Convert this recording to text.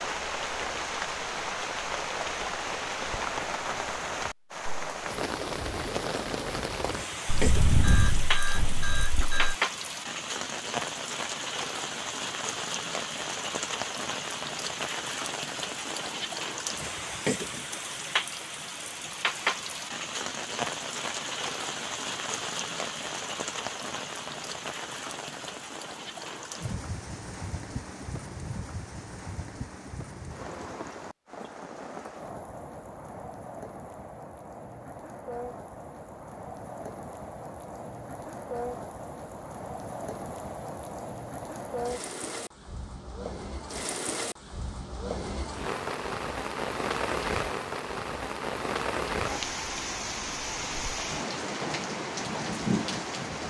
(no speech)